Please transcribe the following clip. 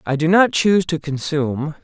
I do not choose to consume